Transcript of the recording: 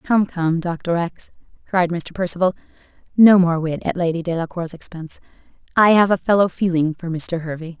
"Come, come, Dr. X," cried Mr. Percival. "No more wit at Lady Delacour's expense. I have a fellow feeling for Mr. Hervey."